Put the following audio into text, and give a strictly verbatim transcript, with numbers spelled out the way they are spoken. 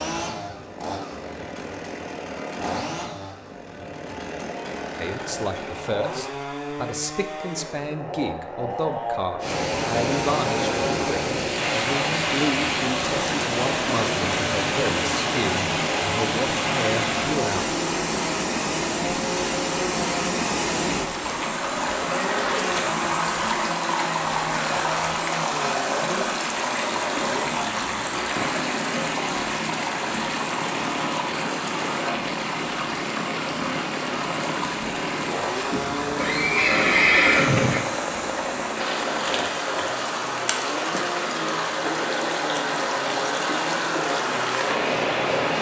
Coyotes like the first had a spick-and-span gig or dog cart, highly varnished with brick. The wind blew through Tessie's white muslin to her very skin, and her wet hair blew out.